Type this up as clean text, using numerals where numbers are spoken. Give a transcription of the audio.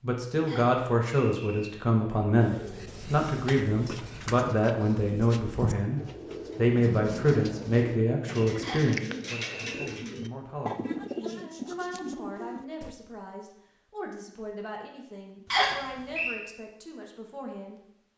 But still God foreshows what is to come upon men, not to grieve them, but that, when they know it beforehand, they may by prudence make the actual experience what is foretold the more tolerable. For my own part, I am never surprised or disappointed about anything, for I never expect too much beforehand.